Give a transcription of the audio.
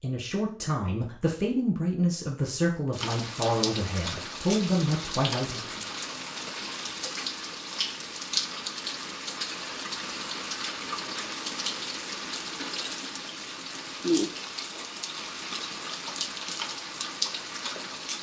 In a short time, the fading brightness of the circle of light far overhead told them that twilight...